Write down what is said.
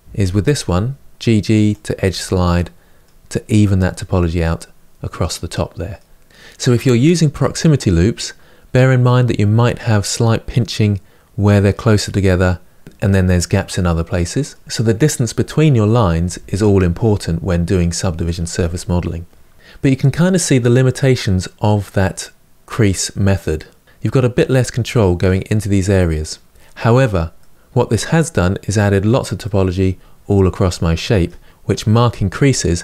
is with this one, GG to edge slide to even that topology out across the top there. So if you're using proximity loops, bear in mind that you might have slight pinching where they're closer together, and then there's gaps in other places. So the distance between your lines is all important when doing subdivision surface modeling. But you can kind of see the limitations of that crease method. You've got a bit less control going into these areas. However, what this has done is added lots of topology all across my shape, which marking creases